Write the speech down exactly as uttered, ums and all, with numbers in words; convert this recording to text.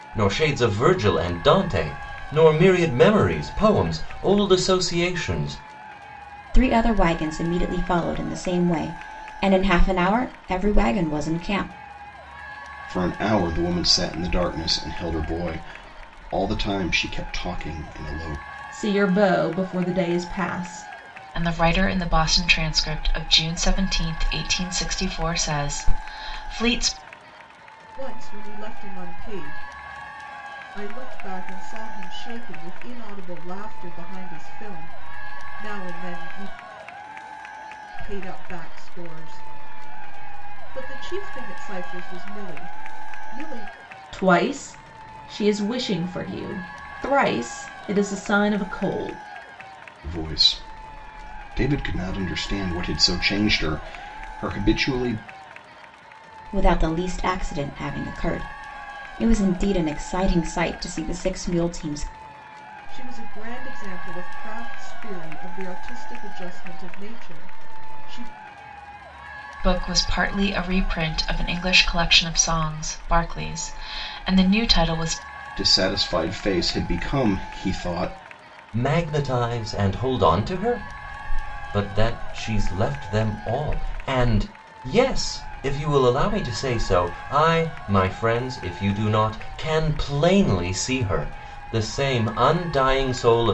nor shades of Virgil and Dante, nor myriad memories, poems, old associations. Three other wagons immediately followed in the same way, and in half an hour every wagon was in camp. For an hour the woman sat in the darkness and held her boy. All the time she kept talking in a low, "See your beau before the day is past." And the writer in the Boston Transcript of June seventeenth, eighteen sixty-four says, "Fleets once when we left him unpaid, I looked back and saw him shaking with inaudible laughter behind his film. Now and then we paid up back scores. But the chief thing at Cypher's was Millie. Millie. Twice, she is wishing for you. Thrice, it is a sign of a cold." Voice. David could not understand what had so changed her. Her habitually... without the least accident having occurred. It was indeed an exciting sight to see the six mule teams. She was a grand example of craft's theory of the artistic adjustment of nature. She... book was partly a reprint of an English collection of songs, Barclay's, and the new title was... Dissatisfied face had become, he thought, magnetize and hold on to her? But that she's left them all. And, yes, if you will allow me to say so, I, my friends, if you do not, can plainly see her, the same undying soul